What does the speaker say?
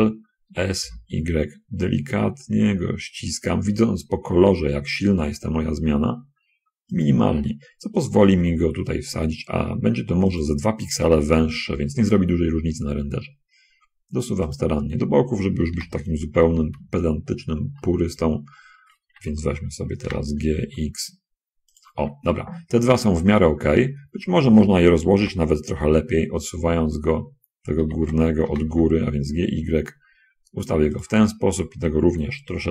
SY. Delikatnie go ściskam, widząc po kolorze, jak silna jest ta moja zmiana. Minimalnie, co pozwoli mi go tutaj wsadzić, a będzie to może ze 2 piksele węższe, więc nie zrobi dużej różnicy na renderze. Dosuwam starannie do boków, żeby już być takim zupełnym, pedantycznym purystą, więc weźmy sobie teraz GX. O, dobra, te dwa są w miarę ok. Być może można je rozłożyć nawet trochę lepiej, odsuwając go, tego górnego od góry, a więc GY. Ustawię go w ten sposób i tego również troszeczkę